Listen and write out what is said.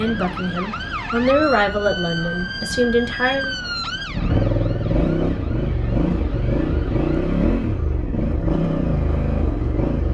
and Buckingham, on their arrival at London, assumed entirely